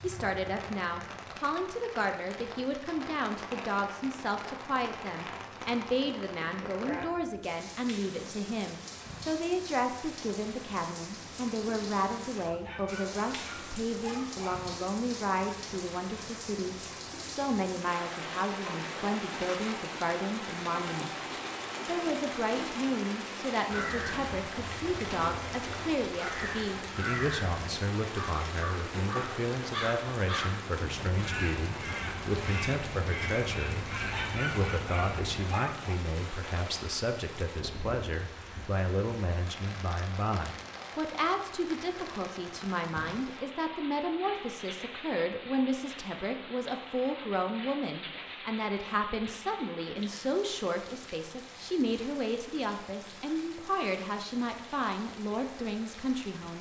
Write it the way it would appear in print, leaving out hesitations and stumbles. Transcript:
He started up now, calling to the gardener that he would come down to the dogs himself to quiet them, and bade the man go indoors again and leave it to him. So the address was given the cabman, and they were rattled away over the rough paving along a lonely ride through the wonderful city, with so many miles of houses and splendid buildings of gardens and monuments. There was a bright moon, so that Mr. Tedworth could see the dogs as clearly as could be. The English officer looked upon her with mingled feelings of admiration for her strange beauty, with contempt for her treachery, and with the thought that she might be made perhaps the subject of his pleasure by a little management by and by. What adds to the difficulty to my mind is that the metamorphosis occurred when Mrs. Tebrick was a full-grown woman, and that it happened suddenly in so short a space of time. She made her way to the office and inquired how she might find Lord Thryng's country home.